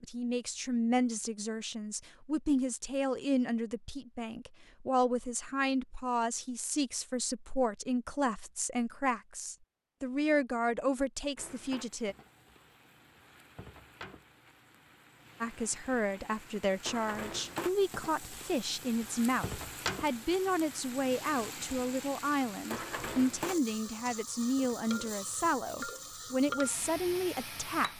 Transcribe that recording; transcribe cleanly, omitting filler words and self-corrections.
but he makes tremendous exertions, whipping his tail in under the peat bank, while with his hind paws he seeks for support in clefts and cracks. The rear guard overtakes the fugitive. Back is heard after their charge. Only caught fish in its mouth, had been on its way out to a little island, intending to have its meal under a sallow, when it was suddenly attacked